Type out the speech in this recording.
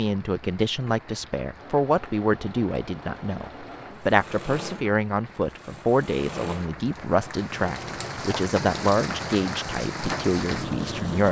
into a condition like despair, for what we were to do I did not know. But after persevering on foot for 4 days along the deep rusted track, which is of that large gauge type peculiar to Eastern Europe,